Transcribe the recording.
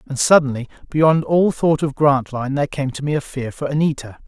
And suddenly, beyond all thought of Grantline, there came to me a fear for Anita.